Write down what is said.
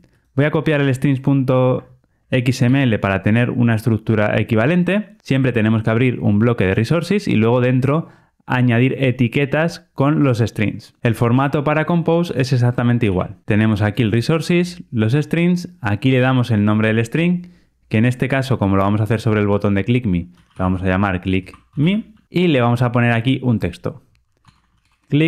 Voy a copiar el strings.xml para tener una estructura equivalente. Siempre tenemos que abrir un bloque de resources y luego dentro añadir etiquetas con los strings. El formato para compose es exactamente igual. Tenemos aquí el resources, los strings, aquí le damos el nombre del string, que en este caso, como lo vamos a hacer sobre el botón de click me, lo vamos a llamar click me y le vamos a poner aquí un texto.